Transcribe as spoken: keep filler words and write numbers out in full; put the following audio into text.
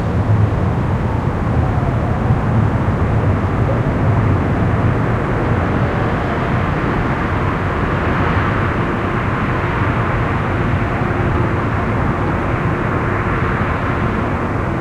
(no speech)